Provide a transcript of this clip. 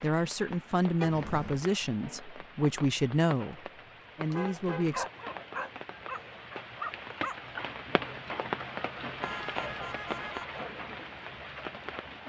there are certain fundamental propositions which we should know, and these will be